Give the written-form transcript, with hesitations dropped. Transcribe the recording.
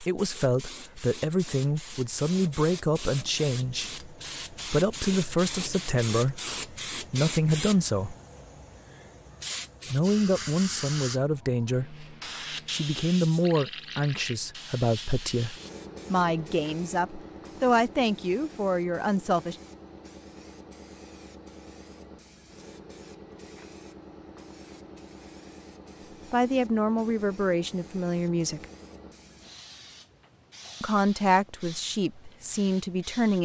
It was felt that everything would suddenly break up and change, but up to the 1st of September, nothing had done so. Knowing that one son was out of danger, she became the more anxious about Petya. My game's up, though I thank you for your unselfish... by the abnormal reverberation of familiar music. Contact with sheep seemed to be turning